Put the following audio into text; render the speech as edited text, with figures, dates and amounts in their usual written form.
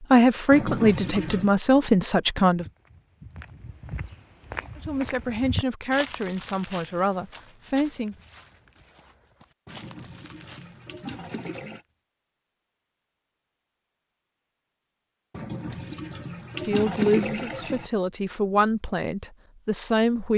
I have frequently detected myself in such kind of total misapprehension of character in some point or other, fancying field loses its fertility for one plant, the same which